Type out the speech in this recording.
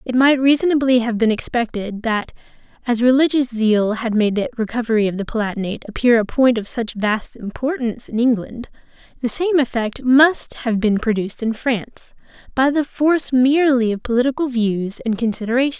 It might reasonably have been expected that, as religious zeal had made the recovery of the Palatinate appear a point of such vast importance in England, the same effect must have been produced in France, by the force merely of political views and considerations.